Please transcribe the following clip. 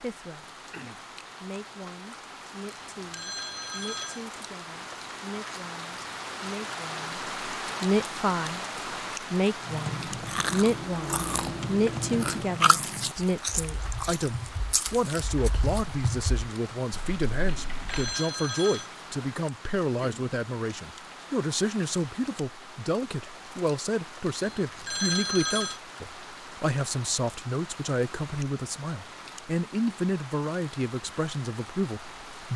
This way. Make 1, knit 2 together, knit 1, make 1, knit 5, make 1, knit 1, knit 2 together, knit 3. Item. One has to applaud these decisions with one's feet and hands, to jump for joy, to become paralyzed with admiration. Your decision is so beautiful, delicate, well said, perceptive, uniquely felt. I have some soft notes which I accompany with a smile, an infinite variety of expressions of approval.